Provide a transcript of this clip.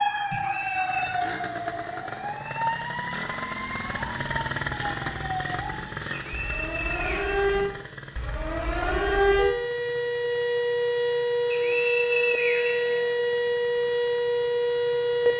(no speech)